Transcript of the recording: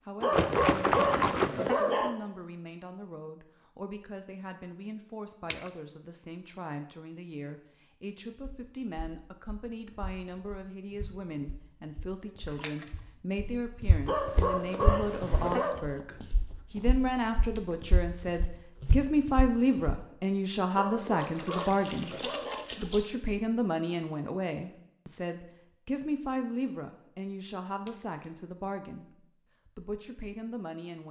However, a certain number remained on the road, or because they had been reinforced by others of the same tribe during the year, a troop of 50 men, accompanied by a number of hideous women and filthy children, made their appearance in the neighborhood of Augsburg. He then ran after the butcher and said, "Give me 5 livres, and you shall have the sack into the bargain." The butcher paid him the money and went away, and said, "Give me 5 livres, and you shall have the sack into the bargain." The butcher paid him the money and went